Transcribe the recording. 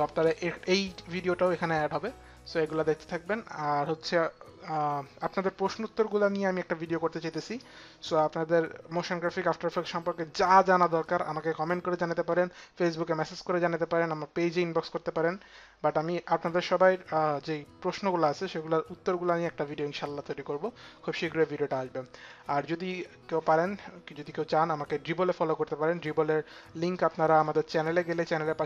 আপনারা এই ভিডিওটাও এখানে অ্যাড হবে, সো এগুলো দেখতে থাকবেন। আর হচ্ছে আপনাদের প্রশ্ন উত্তরগুলো নিয়ে আমি একটা ভিডিও করতে চাইতেছি। সো আপনাদের মোশন গ্রাফিক আফটার এফেক্টস সম্পর্কে যা জানা দরকার আমাকে কমেন্ট করে জানাতে পারেন, ফেসবুকে মেসেজ করে জানাতে পারেন, আমার পেজে ইনবক্স করতে পারেন। বাট আমি আপনাদের সবাই যে প্রশ্নগুলো আছে সেগুলোর উত্তরগুলো নিয়ে একটা ভিডিও ইনশাল্লাহ তৈরি করব, খুব শীঘ্রই ভিডিওটা আসবে। আর যদি কেউ পারেন, যদি কেউ চান, আমাকে ড্রিবলে ফলো করতে পারেন। ড্রিবলের লিঙ্ক আপনারা আমাদের চ্যানেলে গেলে চ্যানেলের